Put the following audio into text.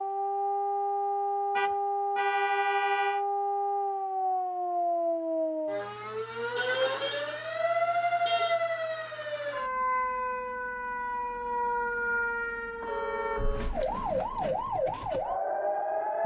(no speech)